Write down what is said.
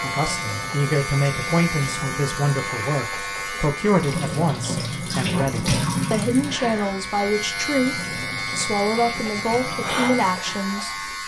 Augustine, eager to make acquaintance with this wonderful work, procured it at once and read it. The hidden channels by which truth, swallowed up in the gulf of human actions,